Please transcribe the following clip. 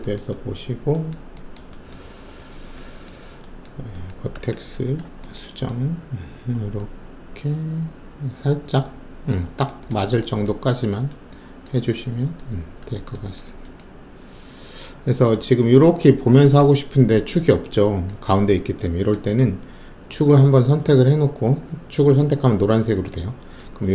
빼서 보시고 버텍스 수정 이렇게 살짝 딱 맞을 정도까지만 해주시면 될 것 같습니다. 그래서 지금 이렇게 보면서 하고 싶은데 축이 없죠. 가운데 있기 때문에 이럴 때는 축을 한번 선택을 해놓고 축을 선택하면 노란색으로 돼요.